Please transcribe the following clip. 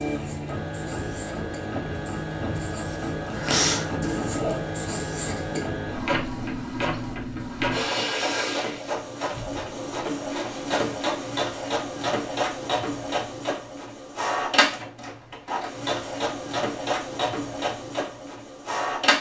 (no speech)